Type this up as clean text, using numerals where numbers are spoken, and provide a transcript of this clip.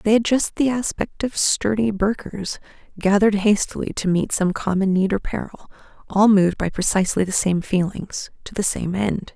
They had just the aspect of sturdy burghers, gathered hastily to meet some common need or peril, all moved by precisely the same feelings, to the same end.